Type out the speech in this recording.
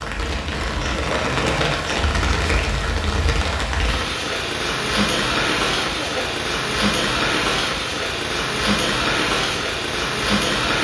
(no speech)